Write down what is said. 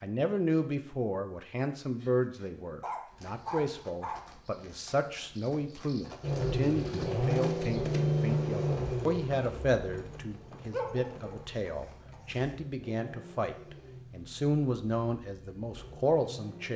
I never knew before what handsome birds they were, not graceful, but with such snowy plumage, tinged with pale pink and faint yellow. Before he had a feather to his bit of a tail, Chanty began to fight, and soon was known as the most quarrelsome chick